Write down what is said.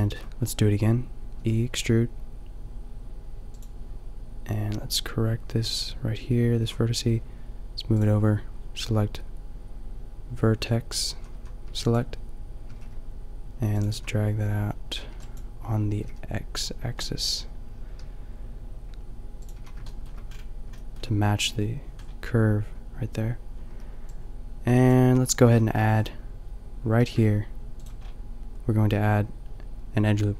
And let's do it again. E extrude. And let's correct this right here, this vertex. Let's move it over. Select vertex. Select. And let's drag that out on the x-axis to match the curve right there. And let's go ahead and add right here. We're going to add an edge loop.